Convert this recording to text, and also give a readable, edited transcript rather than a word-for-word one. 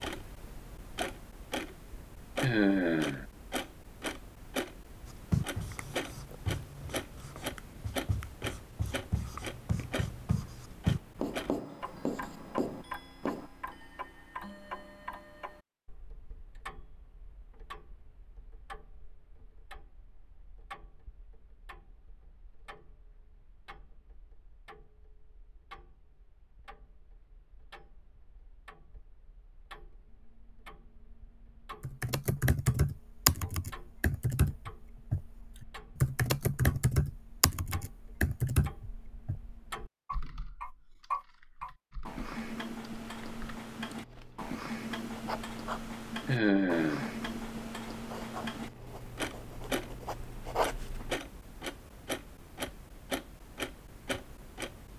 (no speech)